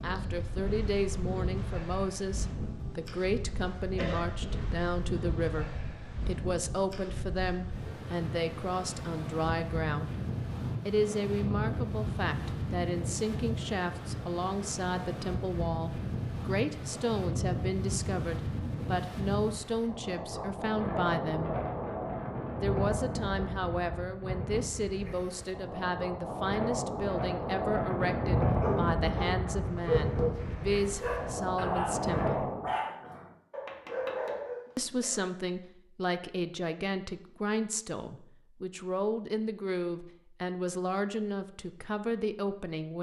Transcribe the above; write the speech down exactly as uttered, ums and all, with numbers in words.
After thirty days mourning for Moses, the great company marched down to the river. It was opened for them, and they crossed on dry ground. It is a remarkable fact that in sinking shafts alongside the temple wall, great stones have been discovered, but no stone chips are found by them. There was a time, however, when this city boasted of having the finest building ever erected by the hands of man, viz. Solomon's Temple. This was something like a gigantic grindstone, which rolled in the groove and was large enough to cover the opening